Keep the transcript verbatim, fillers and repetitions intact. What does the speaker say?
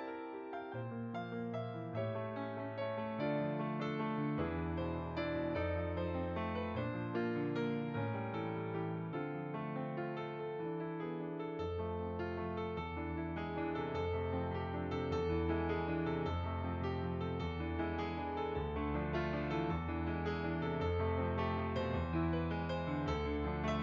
(no speech)